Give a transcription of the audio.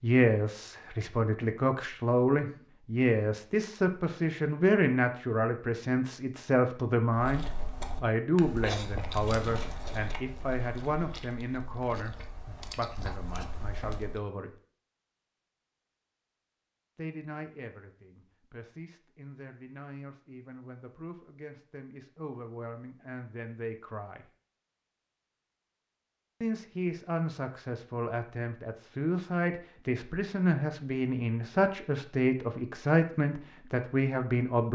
Yes, responded Lecoq slowly. Yes, this supposition very naturally presents itself to the mind. I do blame them, however, and if I had one of them in a corner... But never mind, I shall get over it. They deny everything, persist in their denials even when the proof against them is overwhelming, and then they cry. Since his unsuccessful attempt at suicide, this prisoner has been in such a state of excitement that we have been obliged